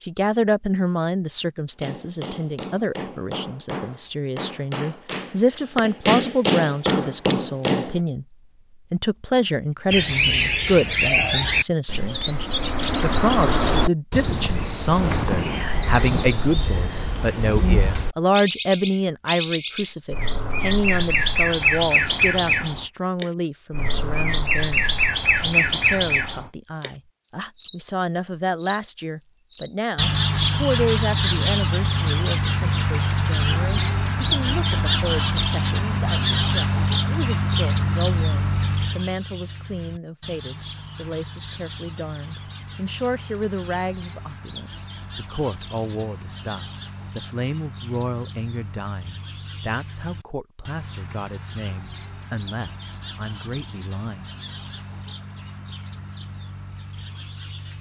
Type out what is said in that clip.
She gathered up in her mind the circumstances attending other apparitions of the mysterious stranger, as if to find plausible grounds for this consoling opinion, and took pleasure in crediting him with good rather than sinister intentions. The frog is a diligent songster, having a good voice but no ear. A large ebony and ivory crucifix hanging on the discolored wall stood out in strong relief from the surrounding bareness, and necessarily caught the eye. We saw enough of that last year, but now, 4 days after the anniversary of the 21st of January, you can look at the horrid procession without distress. It was of silk, well worn. The mantle was clean, though faded, the laces carefully darned. In short, here were the rags of opulence. The court all wore the stuff, the flame of royal anger dying. That's how court plaster got its name, unless I'm greatly lying.